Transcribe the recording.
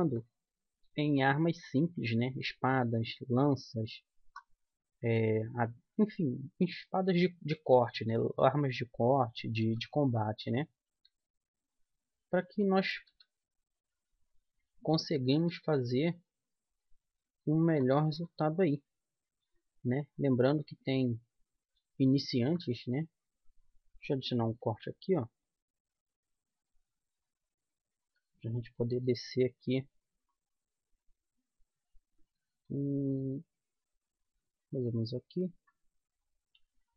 em armas simples, né? Espadas, lanças, enfim, espadas de corte, né? Armas de corte, de combate, né? Para que nós conseguimos fazer um melhor resultado aí, né? Lembrando que tem iniciantes, né? Deixa eu adicionar um corte aqui, ó, para a gente poder descer aqui. Mais ou menos aqui.